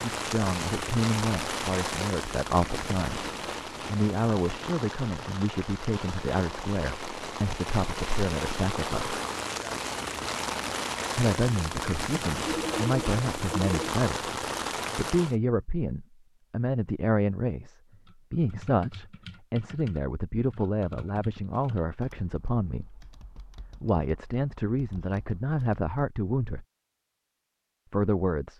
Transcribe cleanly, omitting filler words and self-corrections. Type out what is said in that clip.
Each dawn as it came and went, Tarzan lurked that awful time. And the hour was surely coming when we should be taken to the outer square, and to the top of the pyramid of sacrifice. Had I been the Kosekin, I might perhaps have managed better. But being a European, a man of the Aryan race, being such, and sitting there with the beautiful Layla lavishing all her affections upon me, why, it stands to reason that I could not have the heart to wound her. Further words,